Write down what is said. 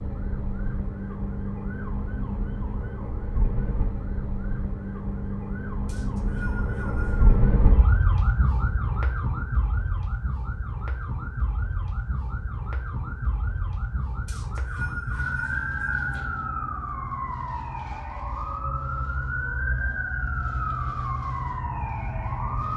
(no speech)